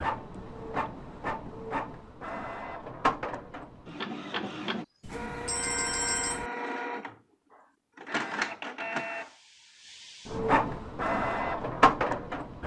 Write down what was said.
(no speech)